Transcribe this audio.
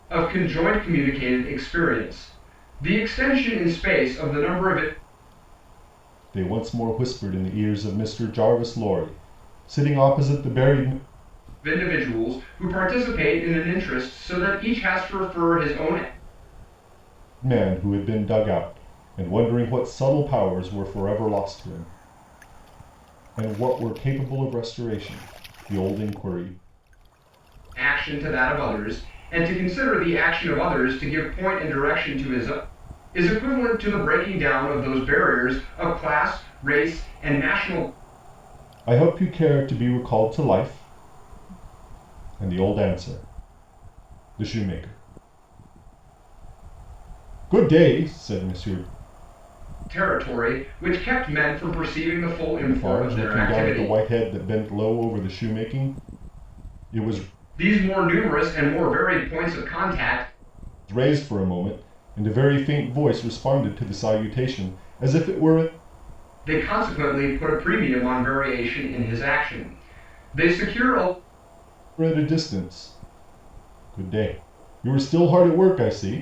of conjoint communicated experience. The extension in space of the number of it. They once more whispered in the ears of Mr. Jarvis Lorry, sitting opposite the buried individuals who participate in an interest so that each has to refer his own man who had been dug out, and wondering what subtle powers were forever lost to him, and what were capable of restoration, the old inquiry. Action to that of others, and to consider the action of others to give point and direction to his own, is equivalent to the breaking down of those barriers of class, race, and national. I hope you care to be recalled to life. And the old answer, the shoemaker. Good day, said Monsieur. Territory, which kept men from perceiving the full import of their activity. Down at the white head that bent low over the shoemaking. It was these more numerous and more varied points of contact raised for a moment, and a very faint voice responded to the salutation, as if it were a... They consequently put a premium on variation in his action. They secure a... at a distance. Good day. You are still hard at work, I see.